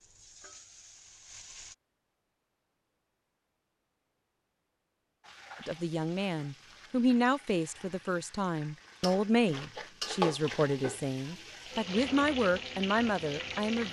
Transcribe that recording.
Of the young man, whom he now faced for the first time. An old maid, she is reported as saying, "But with my work and my mother, I am